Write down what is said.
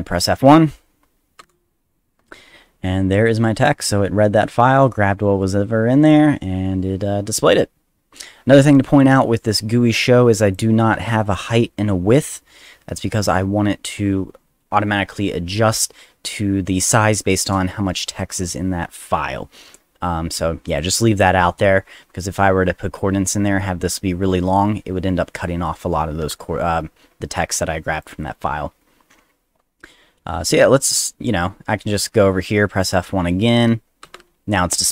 Press F1. And there is my text. So it read that file, grabbed what was ever in there, and it displayed it. Another thing to point out with this GUI show is I do not have a height and a width. That's because I want it to automatically adjust to the size based on how much text is in that file. So yeah, just leave that out there, because if I were to put coordinates in there, have this be really long, it would end up cutting off a lot of those the text that I grabbed from that file. So yeah, let's, I can just go over here, press F1 again. Now it's